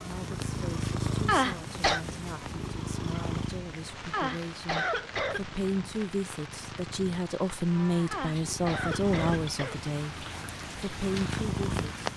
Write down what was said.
Albert's face was too sad to interrupt and to smile at all this preparation for paying 2 visits that she had often made by herself at all hours of the day. For paying 2 visits